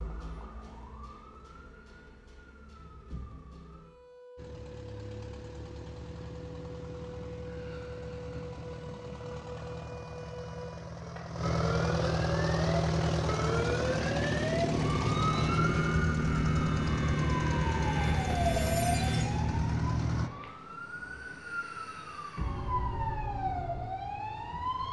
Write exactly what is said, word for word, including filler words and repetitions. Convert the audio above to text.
(no speech)